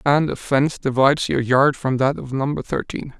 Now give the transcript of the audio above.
and a fence divides your yard from that of number 13.